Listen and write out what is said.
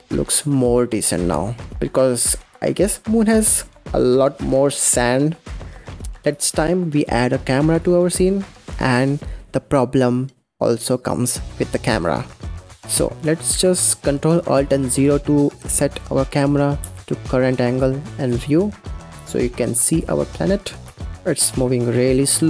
looks more decent now, because I guess Moon has a lot more sand. Next time we add a camera to our scene, and the problem also comes with the camera. So let's just Ctrl Alt and 0 to set our camera to current angle and view, so you can see our planet. It's moving really slow.